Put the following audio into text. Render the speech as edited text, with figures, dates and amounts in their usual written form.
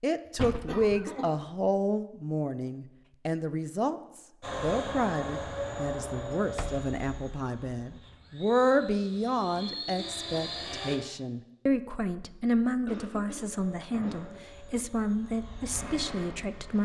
It took Wiggs a whole morning, and the results, though private, that is the worst of an apple pie bed, were beyond expectation. Very quaint, and among the devices on the handle is one that especially attracted my